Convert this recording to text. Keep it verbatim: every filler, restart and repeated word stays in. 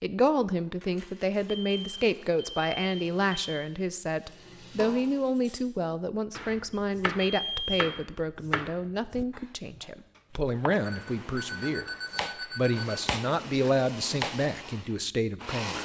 It galled him to think that they had been made the scapegoats by Andy Lasher and his set, though he knew only too well that once Frank's mind was made up to pay for the broken window, nothing could change him. Pull him round if we persevere, but he must not be allowed to sink back into a state of coma.